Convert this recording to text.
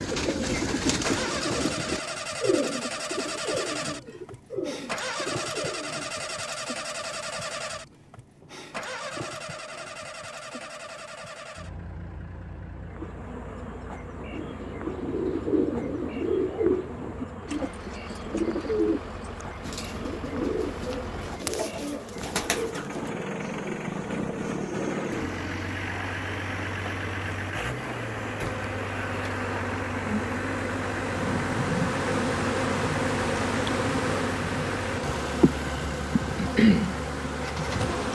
(no speech)